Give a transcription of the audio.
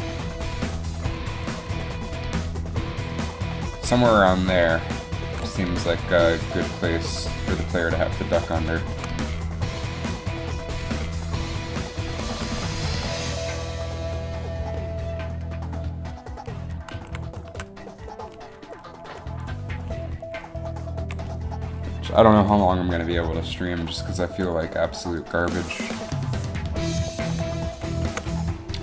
Somewhere around there seems like a good place for the player to have to duck under. I don't know how long I'm going to be able to stream just because I feel like absolute garbage.